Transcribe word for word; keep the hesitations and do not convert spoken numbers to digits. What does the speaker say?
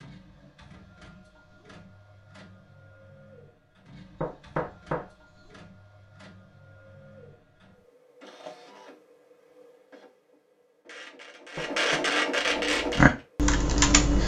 (no speech)